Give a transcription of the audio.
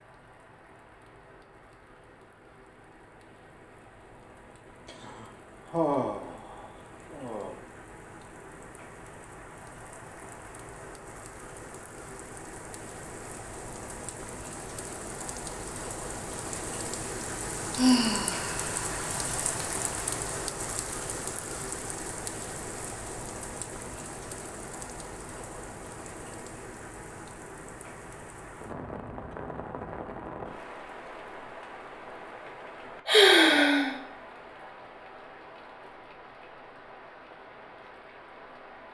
(no speech)